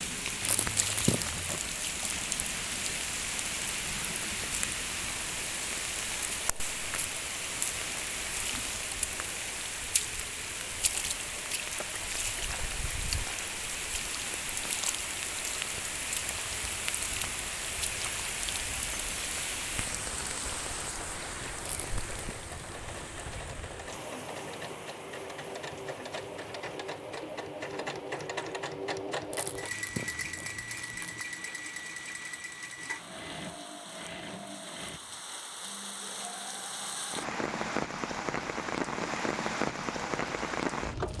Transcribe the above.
(no speech)